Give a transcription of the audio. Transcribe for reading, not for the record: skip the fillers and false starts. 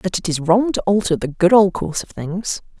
that it is wrong to alter the good old course of things,